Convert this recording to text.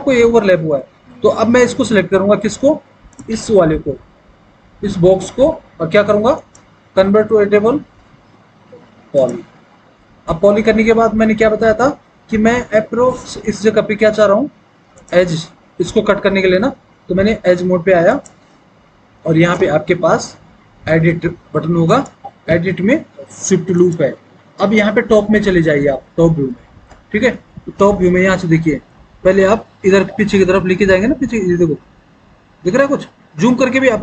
को ये ओवरलैप हुआ है, तो अब मैं इसको सिलेक्ट करूंगा, किसको, इस वाले को, इस बॉक्स को, और क्या करूंगा, कन्वर्ट टू एडिटेबल पॉली। अब पॉली करने के बाद मैंने क्या बताया था कि मैं अप्रोक्स इस जगह पे क्या चाह रहा हूँ, एज, इसको कट करने के लिए ना, तो मैंने एज मोड पे आया और यहाँ पे आपके पास एडिट बटन होगा, एडिट में स्विफ्ट लूप है। अब यहाँ पे टॉप में चले जाइए आप, टॉप व्यू में, ठीक है। तो टॉप व्यू में यहाँ से देखिए, पहले आप इधर पीछे की तरफ लेके जाएंगे ना, पीछे ये देखो, दिख रहा है कुछ, जूम करके भी आप